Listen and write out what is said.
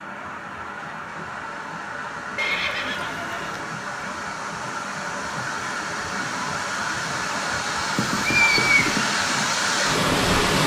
(no speech)